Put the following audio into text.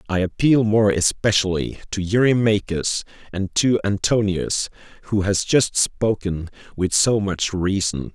I appeal more especially to Eurymachus and to Antonius, who has just spoken with so much reason.